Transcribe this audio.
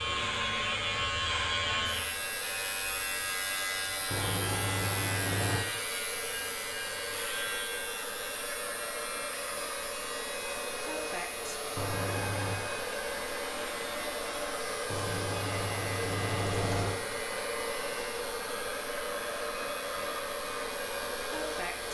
(no speech)